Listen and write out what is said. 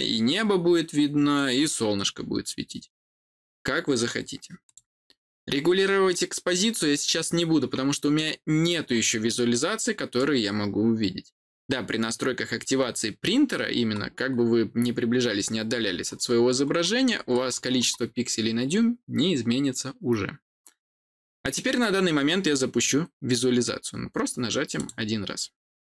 и небо будет видно, и солнышко будет светить. Как вы захотите. Регулировать экспозицию я сейчас не буду, потому что у меня нету еще визуализации, которую я могу увидеть. Да, при настройках активации принтера, именно, как бы вы ни приближались, не отдалялись от своего изображения, у вас количество пикселей на дюйм не изменится уже. А теперь на данный момент я запущу визуализацию. Просто нажатием один раз.